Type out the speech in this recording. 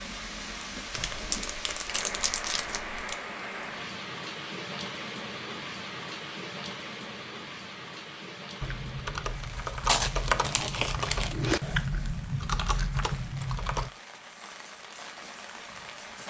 (no speech)